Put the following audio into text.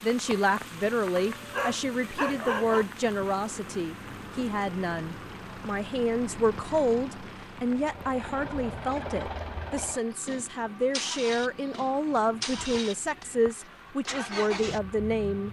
Then she laughed bitterly as she repeated the word generosity. He had none. My hands were cold, and yet I hardly felt it. The senses have their share in all love between the sexes, which is worthy of the name.